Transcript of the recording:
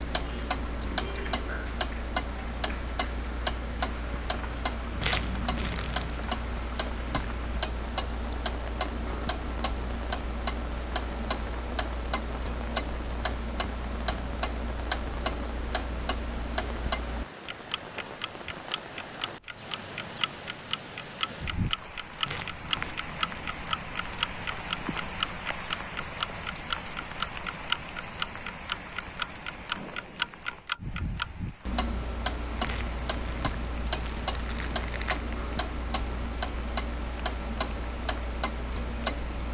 (no speech)